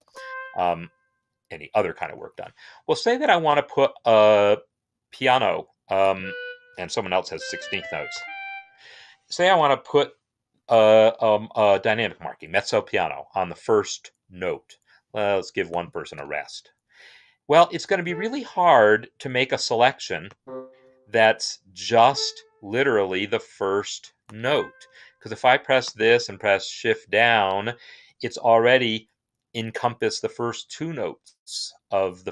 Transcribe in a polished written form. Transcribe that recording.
any other kind of work done. We'll say that I want to put a piano, and someone else has 16th notes. Say I want to put a dynamic marking, mezzo piano, on the first note. Well, let's give one person a rest. Well, it's going to be really hard to make a selection that's just literally the first note. Because if I press this and press shift down, it's already encompassed the first 2 notes of the